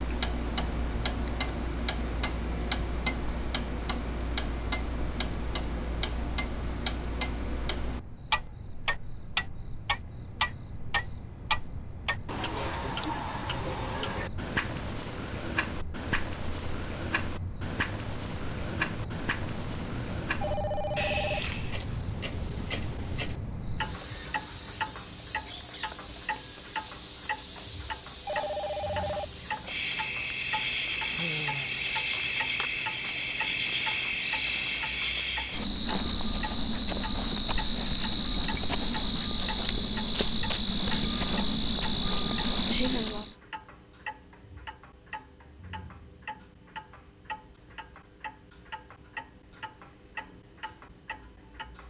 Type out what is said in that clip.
(no speech)